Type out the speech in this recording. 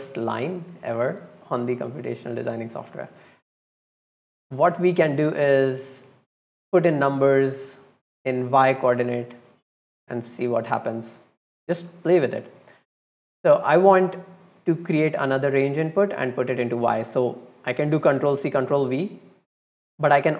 line ever on the computational designing software. What we can do is put in numbers in y coordinate and see what happens. Just play with it. So I want to create another range input and put it into y. So I can do Control C, Control V, but I can